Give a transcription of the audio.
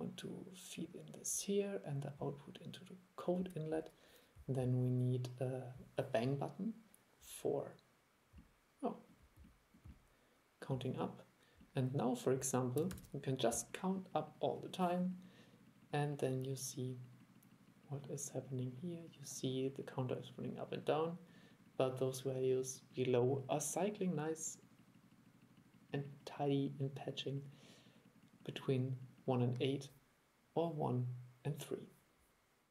going to feed in this here and the output into the code inlet. Then we need a bang button for counting up. And now, for example, you can just count up all the time, and then you see what is happening here. You see the counter is running up and down, but those values below are cycling nice and tidy in patching between 1 and 8 or 1 and 3.